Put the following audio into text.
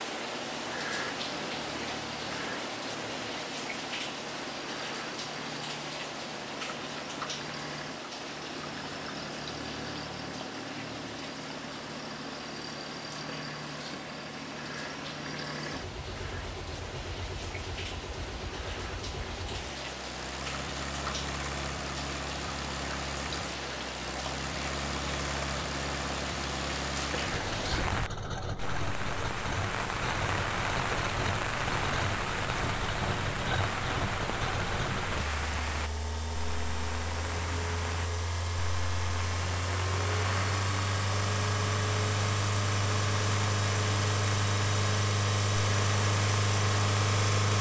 (no speech)